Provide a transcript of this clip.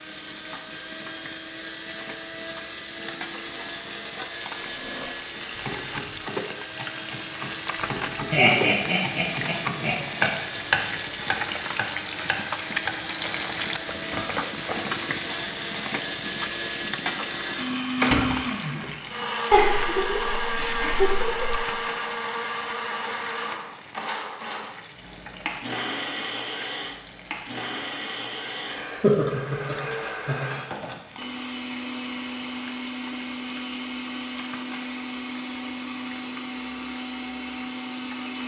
(no speech)